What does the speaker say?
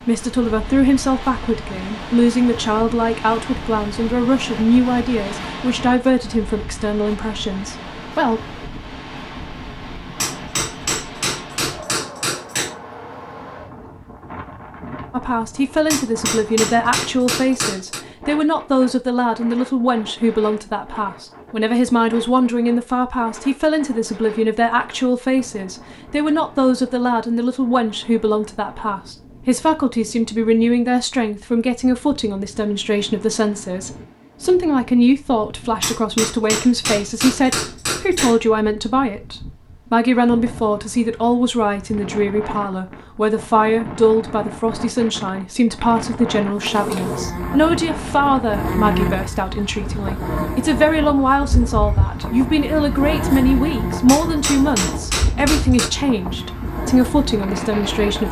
Mr. Tulliver threw himself backward again, losing the childlike outward glance under a rush of new ideas which diverted him from external impressions. Well, past, he fell into this oblivion of their actual faces. They were not those of the lad and the little wench who belonged to that past. Whenever his mind was wandering in the far past, he fell into this oblivion of their actual faces. They were not those of the lad and the little wench who belonged to that past. His faculties seemed to be renewing their strength from getting a footing on this demonstration of the senses. Something like a new thought flashed across Mr. Wakem's face as he said, "Who told you I meant to buy it?" Maggie ran on before to see that all was right in the dreary parlour, where the fire, dulled by the frosty sunshine, seemed part of the general shoutiness. "No, dear father," Maggie burst out entreatingly. "It's a very long while since all that. You've been ill a great many weeks, more than 2 months. Everything is changed." Getting a footing on this demonstration of